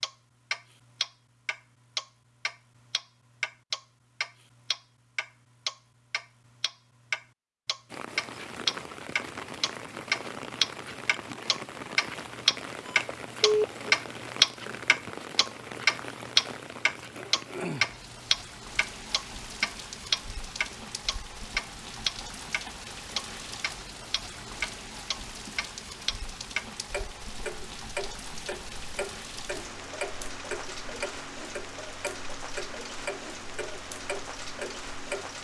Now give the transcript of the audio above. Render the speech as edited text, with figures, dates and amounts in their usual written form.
(no speech)